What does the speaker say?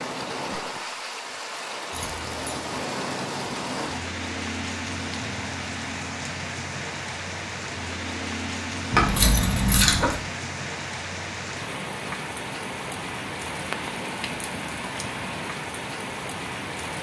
(no speech)